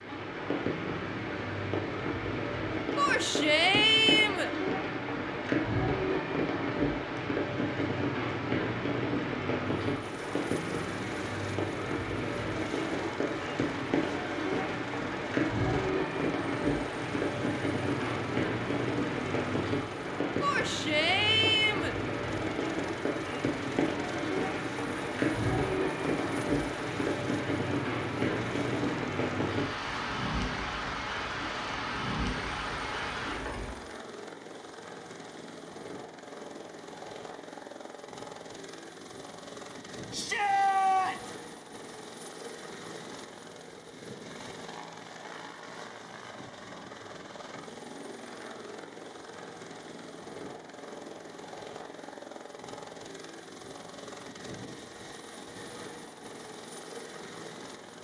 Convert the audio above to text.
For shame! For shame! Shit!